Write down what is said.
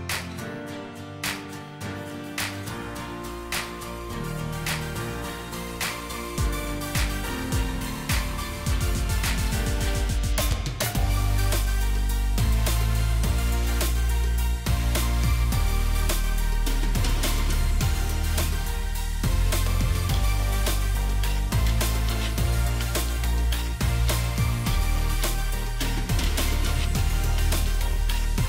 (no speech)